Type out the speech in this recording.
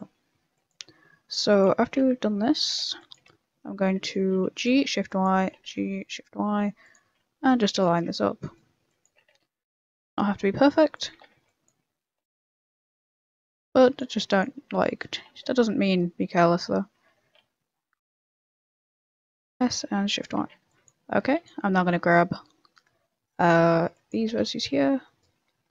So after we've done this, I'm going to G, Shift Y, and just align this up. Not have to be perfect, but just don't that doesn't mean be careless though. S and Shift Y. Okay, I'm now going to grab these vertices here,